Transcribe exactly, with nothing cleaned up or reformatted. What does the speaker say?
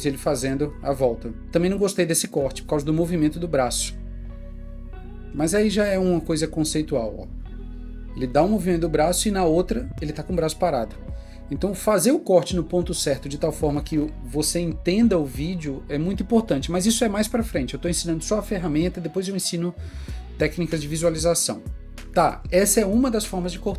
ele fazendo a volta. Também não gostei desse corte por causa do movimento do braço. Mas aí já é uma coisa conceitual, ó. Ele dá um movimento do braço e na outra ele está com o braço parado. Então fazer o corte no ponto certo de tal forma que você entenda o vídeo é muito importante, mas isso é mais para frente. Eu estou ensinando só a ferramenta, depois eu ensino técnicas de visualização. Tá, essa é uma das formas de cortar.